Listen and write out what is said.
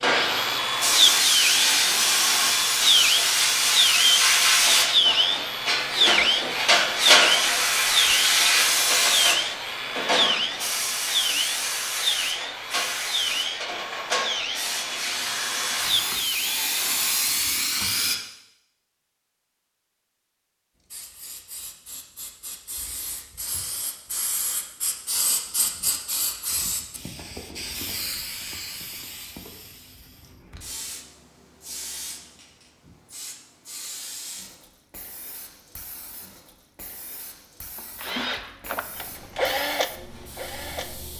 (no speech)